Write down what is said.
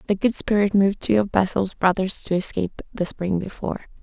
The good spirit moved 2 of Basil's brothers to escape the spring before.